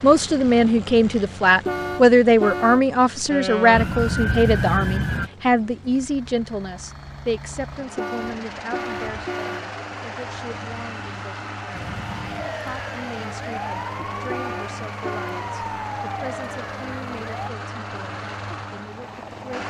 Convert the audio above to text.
Most of the men who came to the flat, whether they were Army officers or radicals who hated the Army, had the easy gentleness, the acceptance of women without embarrassment, of which she had long been victim. Hot on Main Street had drained her self-reliance. The presence of food made her feel temporary. When you looked at the great